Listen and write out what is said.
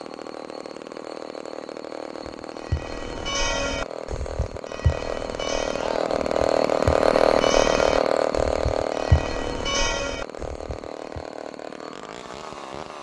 (no speech)